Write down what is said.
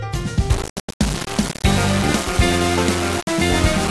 (no speech)